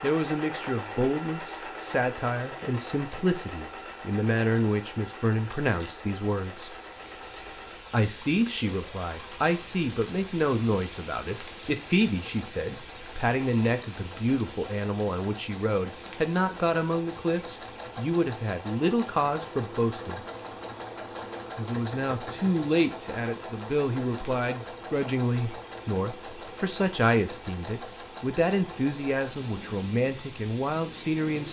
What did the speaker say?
There was a mixture of boldness, satire, and simplicity in the manner in which Miss Vernon pronounced these words. "I see," she replied, "I see; but make no noise about it. If Phoebe," she said, patting the neck of the beautiful animal on which she rode, "had not got among the cliffs, you would have had little cause for boasting." As it was now too late to add it to the bill, he replied, grudgingly, "North, for such I esteemed it, with that enthusiasm which romantic and wild scenery inspires.